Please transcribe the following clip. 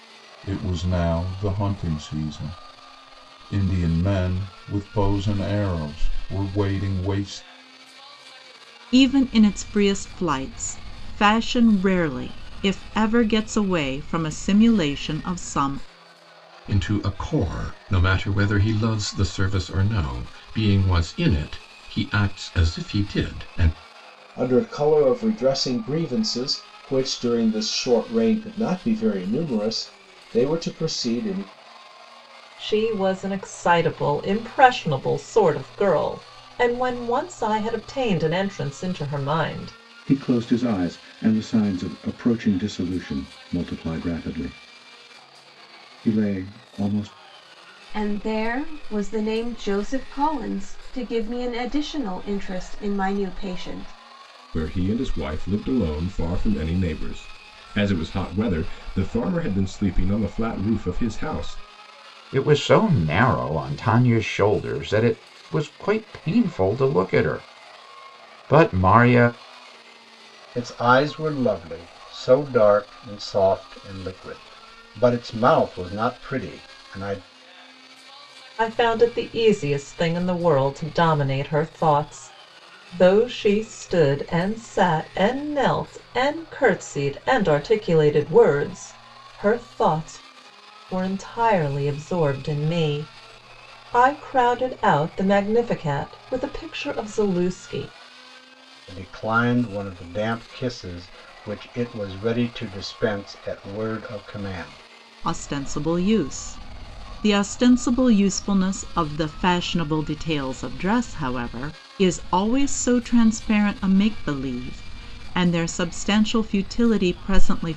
It was now the hunting season. Indian men with bows and arrows were wading waist. Even in its freest flights, fashion rarely, if ever, gets away from a simulation of some into a corps, no matter whether he loves the service or no. Being once in it, he acts as if he did, and under color of redressing grievances, which during this short reign could not be very numerous, they were to proceed in. She was an excitable, impressionable sort of girl, and when once I had obtained an entrance into her mind. He closed his eyes, and the signs of approaching dissolution multiplied rapidly. He lay almost. And there was the name Joseph Collins to give me an additional interest in my new patient. Where he and his wife lived alone, far from any neighbors. As it was hot weather, the farmer had been sleeping on the flat roof of his house. It was so narrow on Tanya's shoulders that it was quite painful to look at her. But Marya... Its eyes were lovely, so dark and soft and liquid. But its mouth was not pretty, and I found it the easiest thing in the world to dominate her thoughts. Though she stood and sat and knelt and curtsied and articulated words, her thoughts were entirely absorbed in me. I crowded out the Magnificat with a picture of Zaluski. I declined one of the damp kisses which it was ready to dispense at word of command. Ostensible use. The ostensible usefulness of the fashionable details of dress, however, is always so transparent a make-believe, and their substantial futility presently